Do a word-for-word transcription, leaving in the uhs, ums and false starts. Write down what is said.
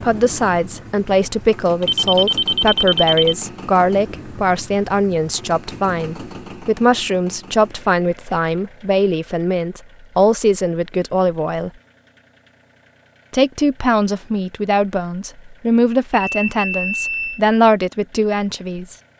Cut the sides and place to pickle with salt, pepper berries, garlic, parsley and onions chopped fine. With mushrooms chopped fine with thyme, bay leaf and mint, all seasoned with good olive oil. Take two pounds of meat without bones, remove the fat and tendons, then lard it with two anchovies.